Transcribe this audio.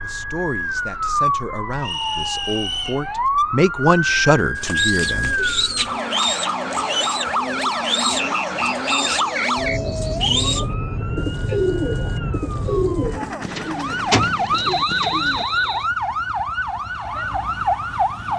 The stories that center around this old fort make one shudder to hear them.